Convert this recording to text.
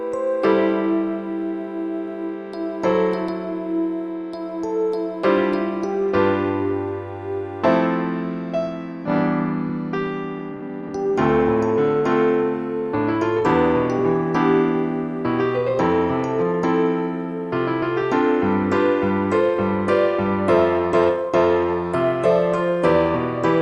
(no speech)